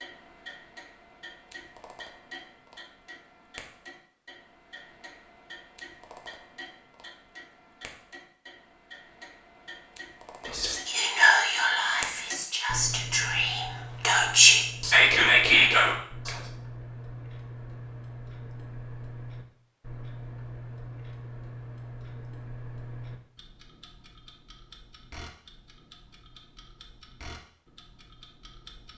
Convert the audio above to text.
You know your life is just a dream, don't you? Seikunekigo.